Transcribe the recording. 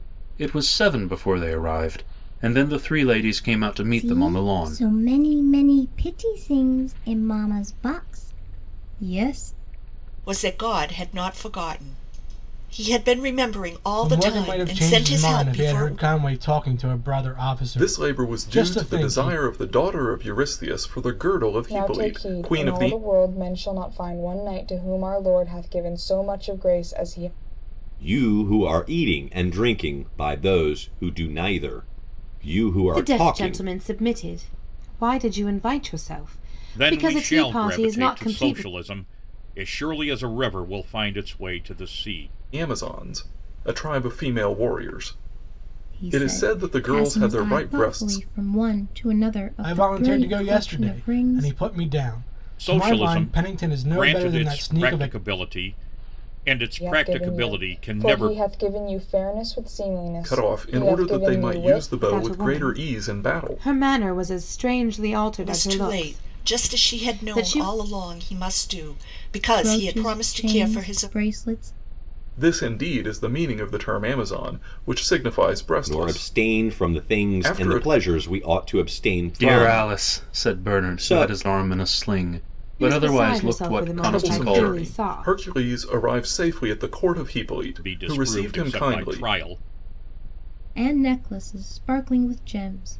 It was 7 before they arrived, and then the 3 ladies came out to meet them on the lawn. So many pretty things in Mama's box. Yes. Was that God had not forgotten. He had been remembering all the time and sent his help before. He had heard Conway talking to a brother officer. This labor was due to the desire of the daughter of Eurystheus for the girdle of Hippolyte, queen of the... In all the world men shall not find one knight to whom our Lord hath given so much of grace as he... You who are eating and drinking by those who do neither. You who are talking... The deaf gentleman submitted. Why did you invite yourself? Then because a tea party is not complete. Socialism, as surely as a river will find its way to the sea. The Amazons, a tribe of female warriors. It is said that the girls had their right breasts. From one to another I volunteered to go yesterday, and he put me down. Socialism, Pennington is no better than that sneak of practicability, and its practicability can never... For he hath given you fairness with seemliness. Cut off in order that they might use the bow with greater ease in battle. Her manner was as strangely altered as her looks. It was too late. Just as she had known all along he must do, because he had promised to care for his bracelets. This indeed is the meaning of the term Amazon, which signifies breastless. Nor abstain from the things and the pleasures we ought to abstain from. Dear Alice, said Bernard, who had his arm in a sling, but otherwise looked what Constance called. Hercules arrived safely at the court of Hippolyte, who received him kindly. And necklaces sparkling with gems.